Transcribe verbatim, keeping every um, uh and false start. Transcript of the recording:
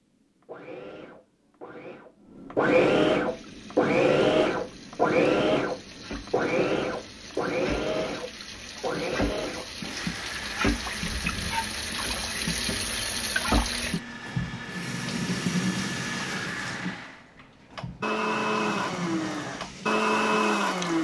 (no speech)